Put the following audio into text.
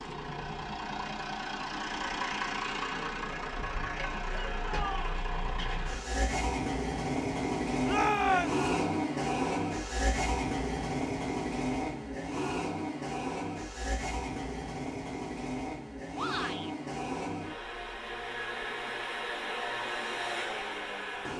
(no speech)